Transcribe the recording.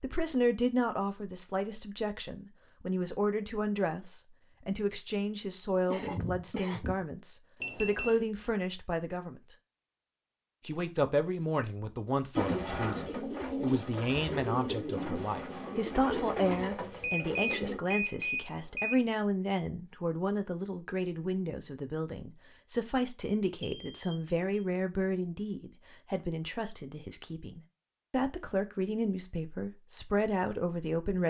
The prisoner did not offer the slightest objection when he was ordered to undress and to exchange his soiled and blood-stained garments for the clothing furnished by the government. He waked up every morning with the want for it pleasing. It was the aim and object of her life. His thoughtful air and the anxious glances he cast every now and then toward one of the little grated windows of the building sufficed to indicate that some very rare bird indeed had been entrusted to his keeping. Sat the clerk reading a newspaper spread out over the open